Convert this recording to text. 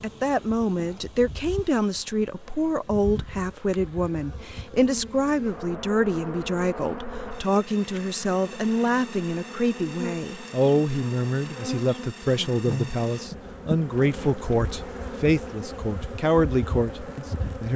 At that moment there came down the street a poor old half–witted woman, indescribably dirty and bedraggled, talking to herself and laughing in a creepy way. "Oh," he murmured as he left the threshold of the palace, "ungrateful court, faithless court, cowardly court!